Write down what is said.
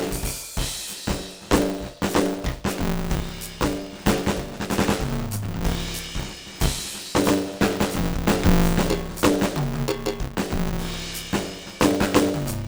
(no speech)